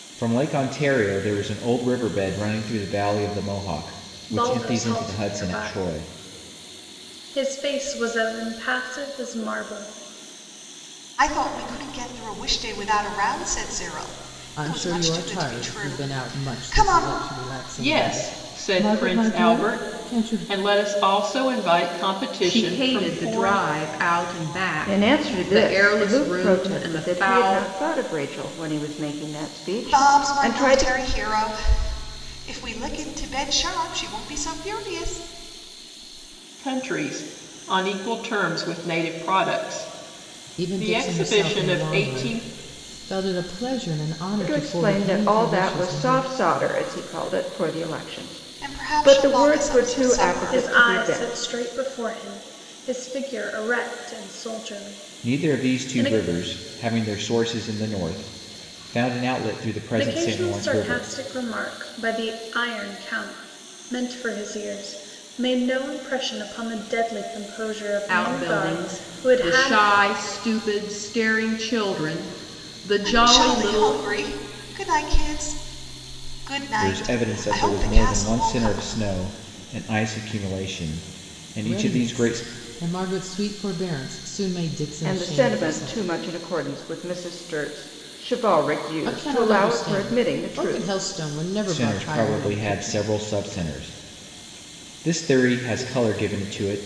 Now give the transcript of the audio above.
From Lake Ontario, there was an old riverbed running through the valley of the Mohawk, which empties into the Hudson at Troy. His face was as impassive as marble. "I thought we couldn't get through a wish day without a round," said Cyril. "I'm sure you are tired. You've been out much. Come on." "Yes," said Prince Albert, "and let us also invite competition." She hated the drive out and back. In answer to this, the airless room and the foul. He had not thought of Rachel when he was making that speech. "Bob's my military hero. If we lick into bed sharp, she won't be so furious." Countries on equal terms with native products. Even the exhibition of 18 felt it a pleasure and an honor to explain that all that was soft solder, as he called it, for the election. But the words were too apposite. His eyes set straight before him, his figure erect and soldierly. Neither of these two rivers, having their sources in the north, found an outlet through the present St. Lawrence River. An occasional sarcastic remark by the Iron Count, meant for his ears, made no impression upon the deadly composure of outbuildings, who had the shy, stupid, staring children, the jolly little... hungry. Good night, kids. Good night. There was evidence that there was more than one center of snow and ice accumulation, and each of these great... And Margaret's sweet forbearance soon made Dixon and the sentiment too much in accordance with Mrs. Sturt's chivalric views to allow for admitting the truth. Hellstone would never centers probably had several sub-centers. This theory has color given to it